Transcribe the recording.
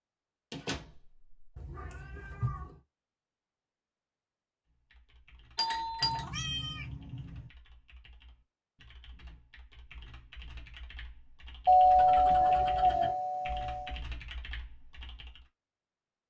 (no speech)